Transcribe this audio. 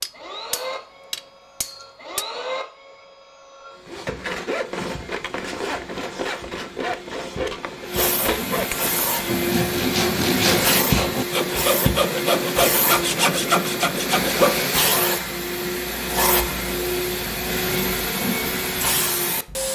(no speech)